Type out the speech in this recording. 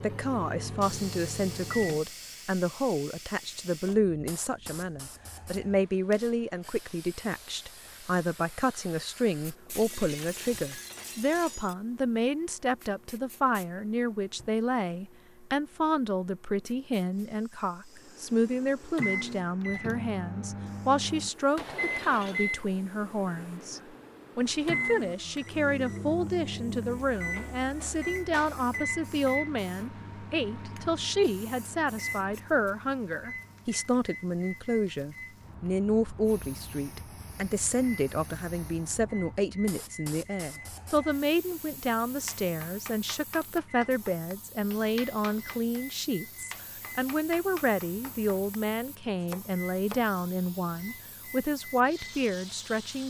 The car is fastened to a centre cord and the whole attached to the balloon in such a manner that it may be readily and quickly detached, either by cutting a string or pulling a trigger. Thereupon the maiden stepped up to the fire near which they lay, and fondled the pretty hen and cock, smoothing their plumage down with her hands, while she stroked the cow between her horns. When she had finished, she carried a full dish into the room, and, sitting down opposite the old man, ate till she had satisfied her hunger. He started from an enclosure near North Audley Street, and descended after having been 7 or 8 minutes in the air. So the maiden went down the stairs and shook up the feather beds and laid on clean sheets, and when they were ready, the old man came and lay down in one, with his white beard stretching